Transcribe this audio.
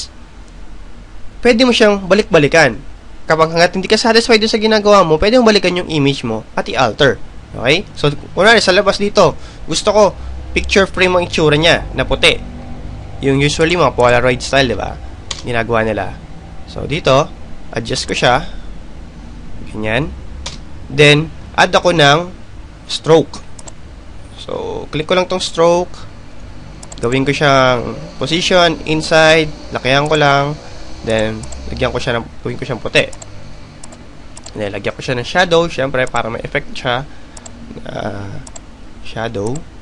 pwede mo siyang balik-balikan. Kapag hanggat hindi ka satisfied sa ginagawa mo, pwede mong balikan yung image mo at i-alter. Okay? So, kunwari, sa labas dito, gusto ko picture frame ang itsura niya na puti. Yung usually mga Polaroid style, diba? Ginagawa nila. So, dito, adjust ko siya. Ganyan. Then, add ako ng stroke. So, click ko lang tong stroke. Gawin ko siyang position, inside. Lakihan ko lang. Then, lagyan ko siya ng, gawin ko siyang puti. Then, lagyan ko siya ng shadow. Siyempre, para may effect siya. Shadow.